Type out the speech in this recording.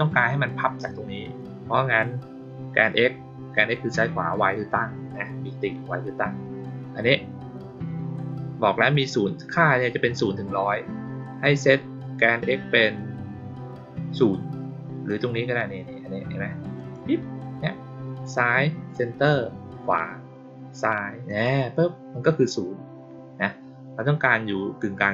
ต้องการให้มันพับจากตรงนี้เพราะงั้นแกน x คือซ้ายขวา y คือตั้งนะมีติ่ง y คือตั้งอันนี้บอกแล้วมี0ค่าเนี่ยจะเป็น0 ถึง 100ให้เซตแกน x เป็น0หรือตรงนี้ก็ได้นี่อันนี้เห็นไหมปิ๊บเนี่ยซ้ายเซนเตอร์ขวาซ้ายเนี่ยปุ๊บมันก็คือ0นะเราต้องการอยู่กึ่งกลาง